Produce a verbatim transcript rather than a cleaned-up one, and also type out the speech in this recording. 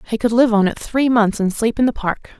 He could live on it three months and sleep in the park.